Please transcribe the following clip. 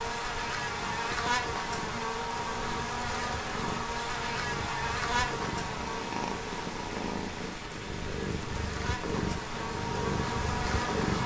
(no speech)